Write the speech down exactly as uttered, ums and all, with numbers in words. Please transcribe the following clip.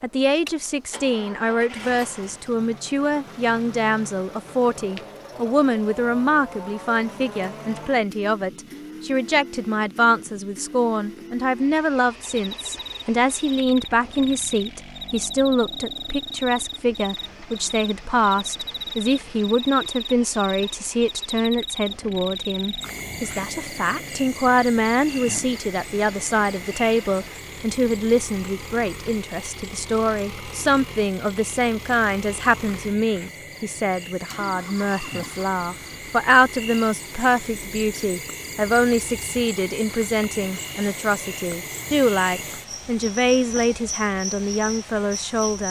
At the age of sixteen, I wrote verses to a mature, young damsel of forty, a woman with a remarkably fine figure and plenty of it. She rejected my advances with scorn, and I have never loved since. And as he leaned back in his seat, he still looked at the picturesque figure which they had passed, as if he would not have been sorry to see it turn its head toward him. "Is that a fact?" inquired a man who was seated at the other side of the table, and who had listened with great interest to the story. "Something of the same kind has happened to me," he said with a hard, mirthless laugh. "For out of the most perfect beauty, I've only succeeded in presenting an atrocity. Do you like?" And Gervaise laid his hand on the young fellow's shoulder